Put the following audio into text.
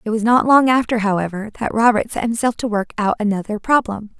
It was not long after, however, that Robert set himself to work out another problem.